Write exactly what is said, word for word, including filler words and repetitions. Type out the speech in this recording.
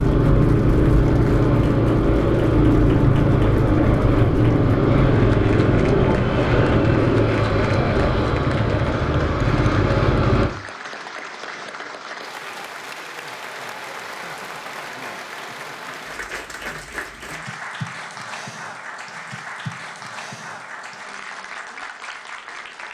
(no speech)